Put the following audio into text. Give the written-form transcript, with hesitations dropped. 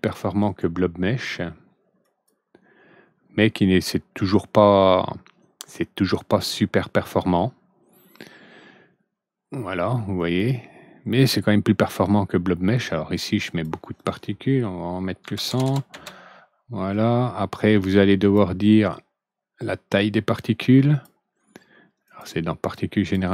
performant que BlobMesh, mais c'est toujours pas super performant. Voilà, vous voyez, mais c'est quand même plus performant que BlobMesh. Alors ici, je mets beaucoup de particules, on va en mettre que 100. Voilà, après vous allez devoir dire la taille des particules. Alors c'est dans particules générales.